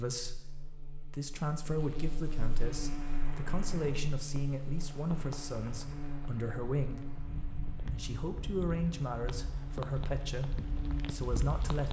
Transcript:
This transfer would give the Countess the consolation of seeing at least one of her sons under her wing, and she hoped to arrange matters for her Pétya so as not to let